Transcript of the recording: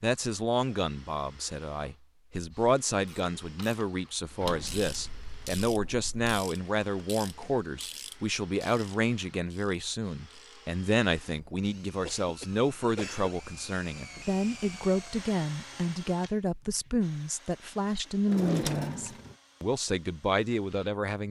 "That's his long gun, Bob," said I. "His broadside guns would never reach so far as this, and though we're just now in rather warm quarters, we shall be out of range again very soon. And then I think we need give ourselves no further trouble concerning it." Then it groped again and gathered up the spoons that flashed in the moon rays. "We'll say goodbye to you without ever having